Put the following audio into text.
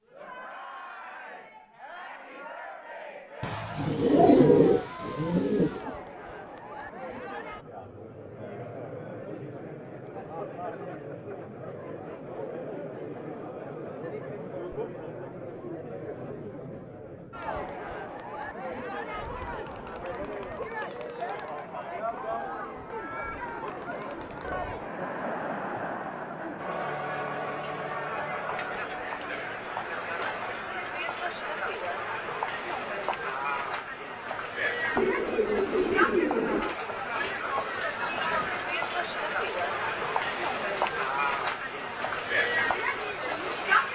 (no speech)